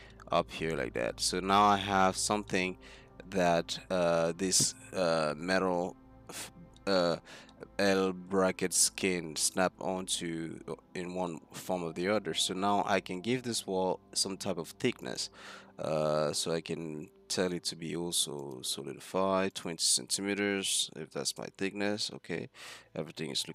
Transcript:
up here like that. So now I have something that this metal L brackets can snap onto in one form or the other. So now I can give this wall some type of thickness, so I can tell it to be also solidified 20 centimeters if that's my thickness. Okay, everything is looking